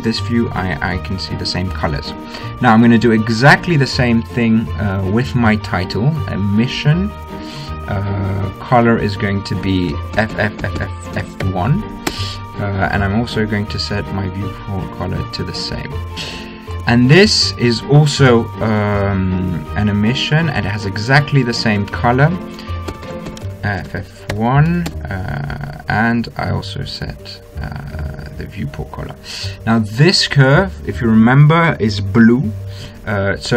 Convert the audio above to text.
this view I can see the same colors. Now I'm going to do exactly the same thing with my title. Mission color is going to be FF1, and I'm also going to set my viewport color to the same. And this is also an emission, and it has exactly the same color, FF1, and I also set the viewport color. Now this curve, if you remember, is blue, so